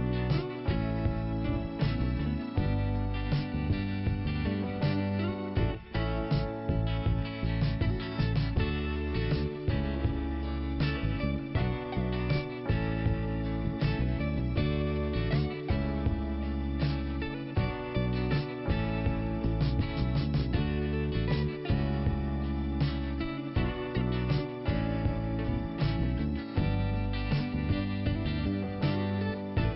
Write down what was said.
(no speech)